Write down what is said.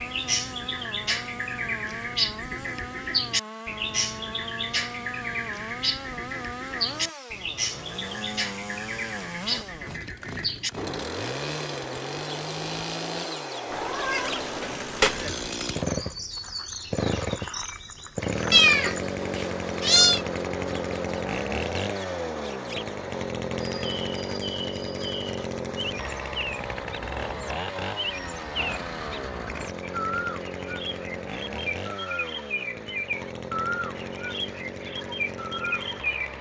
(no speech)